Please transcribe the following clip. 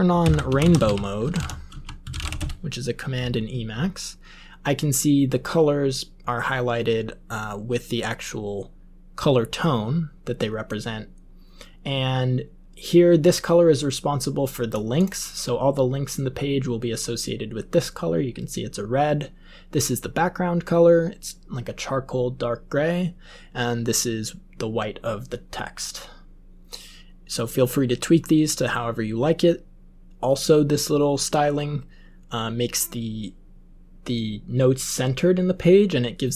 turn on rainbow mode, which is a command in Emacs, I can see the colors are highlighted with the actual color tone that they represent. And here, this color is responsible for the links. So all the links in the page will be associated with this color. You can see it's a red. This is the background color. It's like a charcoal dark gray. And this is the white of the text. So feel free to tweak these to however you like it. Also, this little styling makes the notes centered in the page, and it gives